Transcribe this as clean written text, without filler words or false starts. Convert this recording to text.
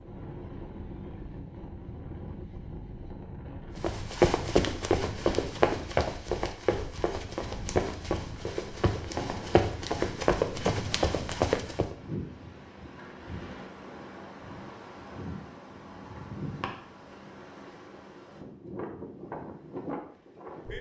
(no speech)